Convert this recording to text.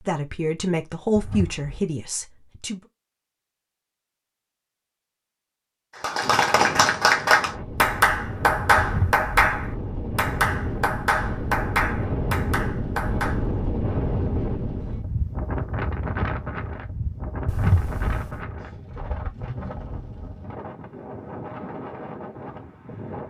that appeared to make the whole future hideous.